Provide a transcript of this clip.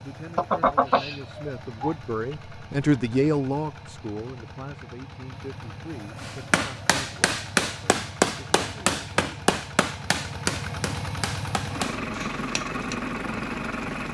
Lieutenant Colonel Daniel Smith of Woodbury entered the Yale Law School in the class of 1853.